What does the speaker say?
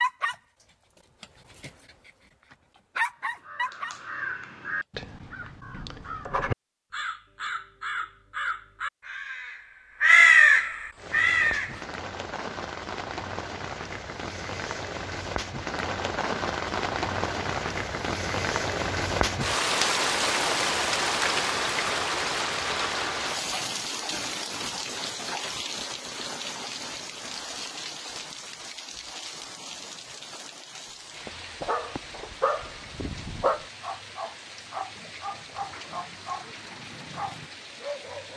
(no speech)